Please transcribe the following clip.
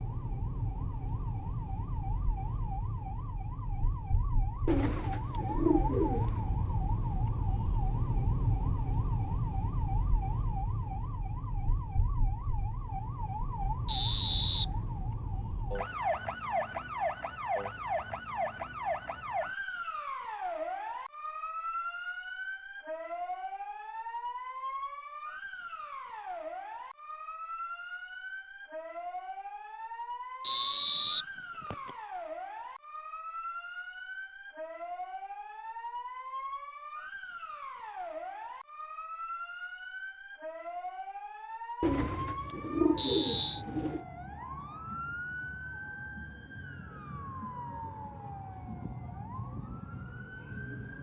(no speech)